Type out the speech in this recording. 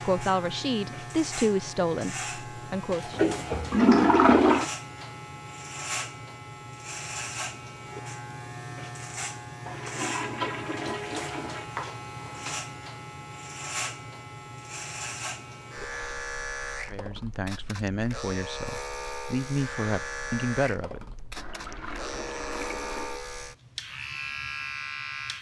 Quoth Al-Rashid, "This too is stolen." And quoth she, "Prayers and thanks for him and for yourself. Leave me forever, thinking better of it."